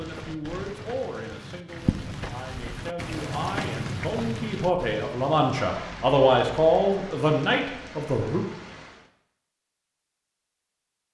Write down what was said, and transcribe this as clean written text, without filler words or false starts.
In a few words or in a single word, I may tell you I am Don Quixote of La Mancha, otherwise called the Knight of the Root.